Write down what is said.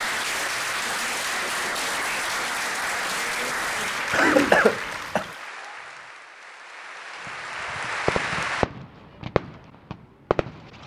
(no speech)